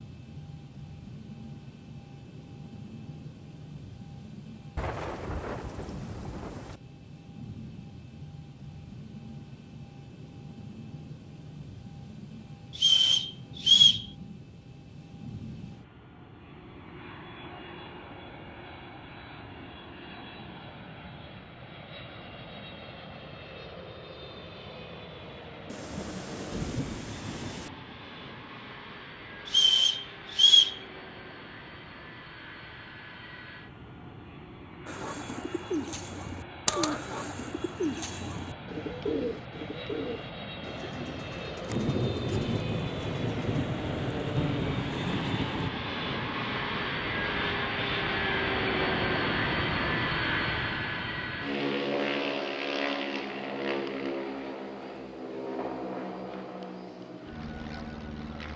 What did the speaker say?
(no speech)